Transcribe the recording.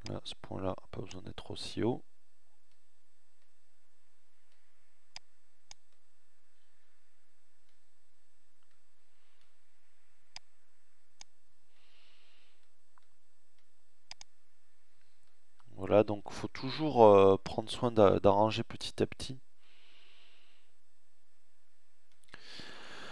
Là, ce point-là, pas besoin d'être aussi haut. Voilà, donc il faut toujours prendre soin d'arranger petit à petit.